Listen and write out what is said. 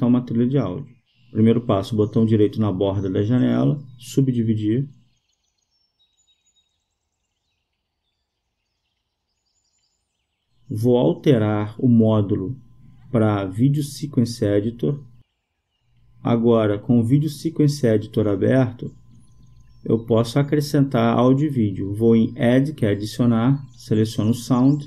uma trilha de áudio. Primeiro passo, botão direito na borda da janela, subdividir. Vou alterar o módulo para Video Sequence Editor. Agora, com o Video Sequence Editor aberto, eu posso acrescentar áudio e vídeo. Vou em Add, que é adicionar, seleciono o Sound,